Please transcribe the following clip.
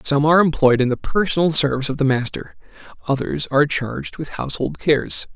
Some are employed in the personal service of the master. Others are charged with household cares.